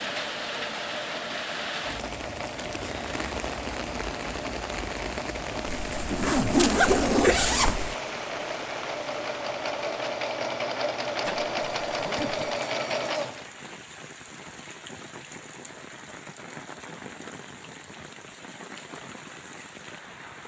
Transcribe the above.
(no speech)